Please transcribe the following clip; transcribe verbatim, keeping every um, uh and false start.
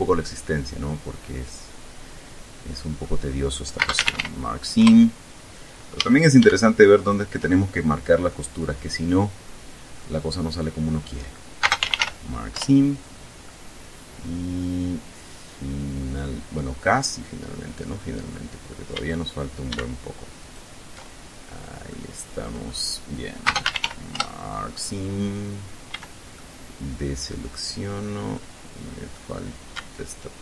poco la existencia, ¿no? Porque es, es un poco tedioso esta cuestión. Mark seam. Pero también es interesante ver dónde es que tenemos que marcar la costura, que si no, la cosa no sale como uno quiere. Mark seam. Y final, bueno, casi finalmente, no finalmente, porque todavía nos falta un buen poco. Ahí estamos bien. Mark seam. Deselecciono. Me falta esta